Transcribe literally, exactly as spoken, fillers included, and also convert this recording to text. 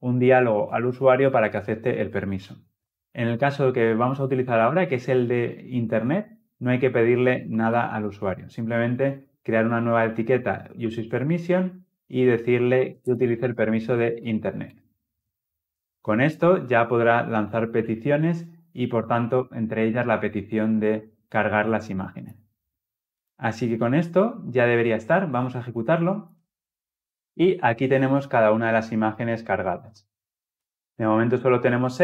un diálogo al usuario para que acepte el permiso. En el caso que vamos a utilizar ahora, que es el de Internet, no hay que pedirle nada al usuario. Simplemente crear una nueva etiqueta Usage Permission y decirle que utilice el permiso de Internet. Con esto ya podrá lanzar peticiones y, por tanto, entre ellas la petición de cargar las imágenes. Así que con esto ya debería estar. Vamos a ejecutarlo. Y aquí tenemos cada una de las imágenes cargadas. De momento solo tenemos seis.